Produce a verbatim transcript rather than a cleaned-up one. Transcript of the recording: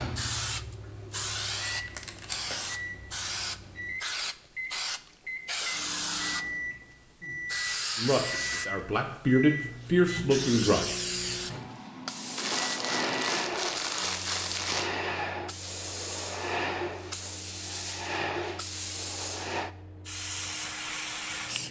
Rush is our black-bearded, fierce-looking drush.